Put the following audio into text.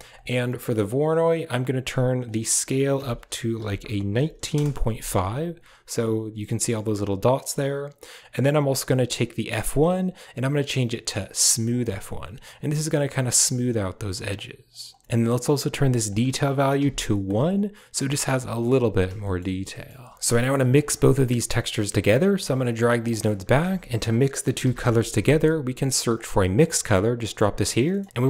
And for the Voronoi, I'm going to turn the scale up to like a 19.5. So you can see all those little dots there. And then I'm also going to take the F1 and I'm going to change it to smooth F1. And this is going to kind of smooth out those edges. And then let's also turn this detail value to 1, so it just has a little bit more detail. So I now want to mix both of these textures together, so I'm going to drag these nodes back, and to mix the two colors together, we can search for a mix color, just drop this here, and we